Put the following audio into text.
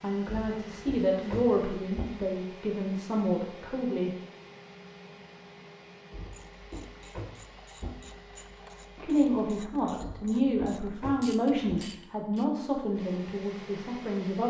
I am glad to see that your opinion, though given somewhat coldly. Quickening of his heart to new and profound emotions had not softened him towards the sufferings of others.